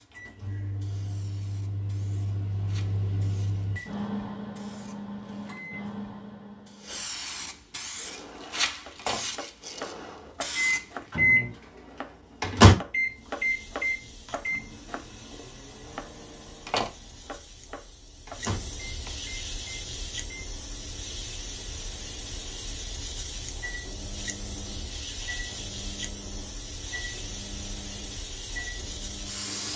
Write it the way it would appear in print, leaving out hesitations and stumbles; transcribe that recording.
(no speech)